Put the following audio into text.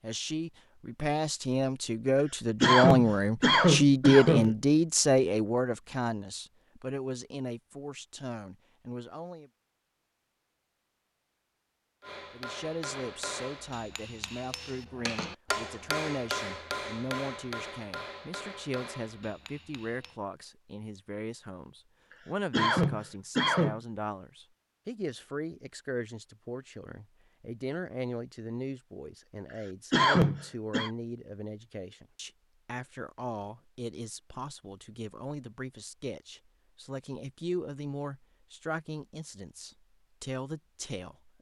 As she repassed him to go to the drawing room, she did indeed say a word of kindness, but it was in a forced tone, and was only. But he shut his lips so tight that his mouth grew grim with determination, and no more tears came. Mr. Childs has about 50 rare clocks in his various homes, one of these costing $6,000. He gives free excursions to poor children, a dinner annually to the newsboys and aides who are in need of an education. After all, it is possible to give only the briefest sketch, selecting a few of the more striking incidents. Tell the tale